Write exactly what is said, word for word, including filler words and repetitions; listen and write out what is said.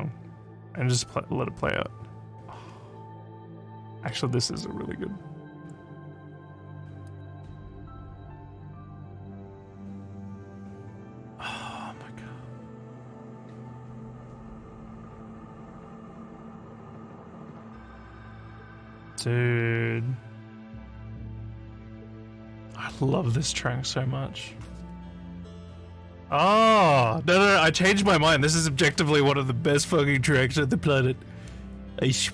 and just play, let it play out. Actually, this is a really good. Oh my god. Dude. I love this track so much. Oh, no, no, no, I changed my mind. This is objectively one of the best fucking tracks on the planet. I